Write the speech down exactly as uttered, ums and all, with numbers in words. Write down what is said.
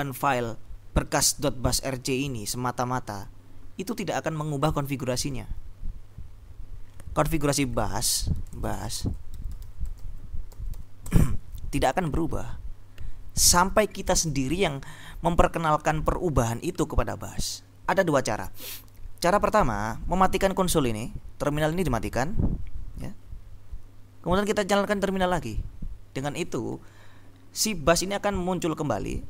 file berkas.basrc ini semata-mata itu tidak akan mengubah konfigurasinya. Konfigurasi bash bash tidak akan berubah sampai kita sendiri yang memperkenalkan perubahan itu kepada bash. Ada dua cara. Cara pertama, mematikan konsol ini, terminal ini dimatikan, ya. Kemudian kita jalankan terminal lagi. Dengan itu, si bash ini akan muncul kembali